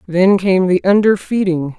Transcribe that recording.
Then came the underfeeding